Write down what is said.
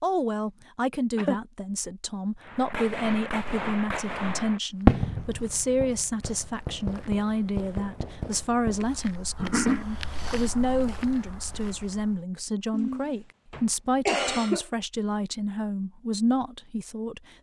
"Oh, well, I can do that then," said Tom, not with any epigrammatic intention, but with serious satisfaction at the idea that, as far as Latin was concerned, there was no hindrance to his resembling Sir John Craik. In spite of Tom's fresh delight in home, was not, he thought,